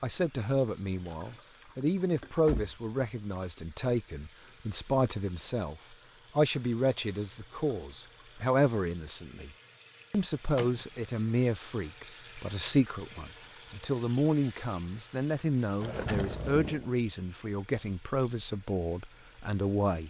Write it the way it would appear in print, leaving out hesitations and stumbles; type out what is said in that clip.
I said to Herbert meanwhile that even if Provis were recognised and taken, in spite of himself, I should be wretched as the cause, however innocently. Suppose it a mere freak, but a secret one. Until the morning comes, then let him know that there is urgent reason for your getting Provis aboard and away.